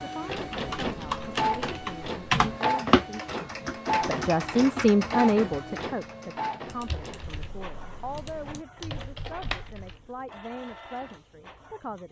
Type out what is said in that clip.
But Justin seemed unable to cope with the confidence from the foil. Although we had treated the subject in a slight vein of pleasantry, because it